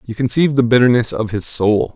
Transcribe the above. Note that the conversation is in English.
You conceive the bitterness of his soul.